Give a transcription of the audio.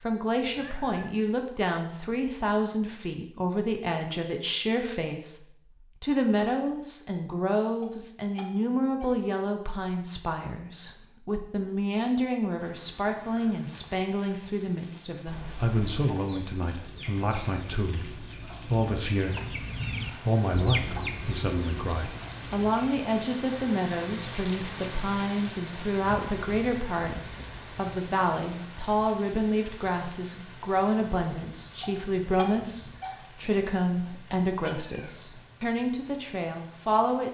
From Glacier Point you look down 3,000 feet over the edge of its sheer face to the meadows and groves and innumerable yellow pine spires, with the meandering river sparkling and spangling through the midst of them. I've been so lonely tonight, and last night too. All this year, all my life, he suddenly cried. Along the edges of the meadows, beneath the pines, and throughout the greater part of the valley, tall ribbon-leaved grasses grow in abundance, chiefly bromus, triticum, and agrostis. Turning to the trail, follow it